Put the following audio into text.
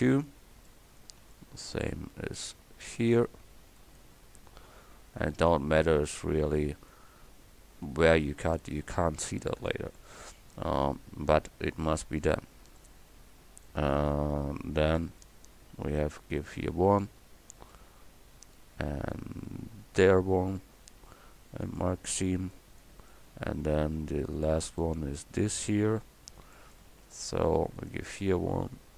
2, same as here, and it don't matters really where you cut, you can't see that later, but it must be done. Then we have give here 1 and there 1 and mark seam, and then the last one is this here, so we give here 1